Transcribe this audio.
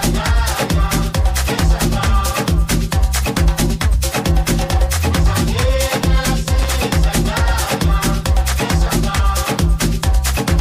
(no speech)